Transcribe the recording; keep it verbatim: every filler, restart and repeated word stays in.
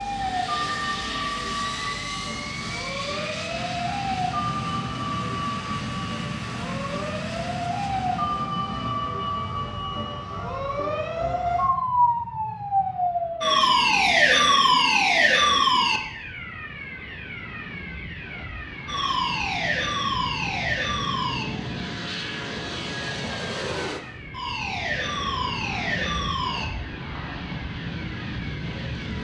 (no speech)